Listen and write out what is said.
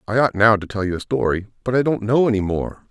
I ought now to tell you a story, but I don't know any more.